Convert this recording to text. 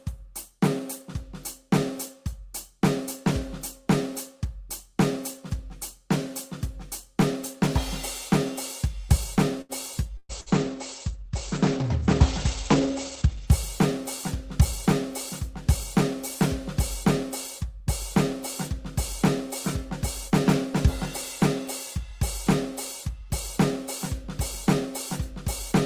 (no speech)